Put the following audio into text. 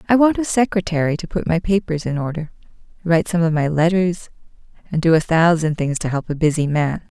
I want a secretary to put my papers in order, write some of my letters, and do 1,000 things to help a busy man.